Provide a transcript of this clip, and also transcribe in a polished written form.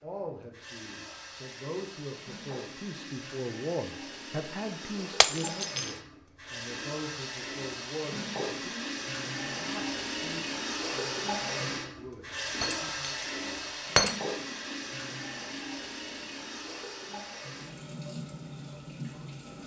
all have peace. So those who have preferred peace before war have had peace without war. And those who preferred war before peace have not through it.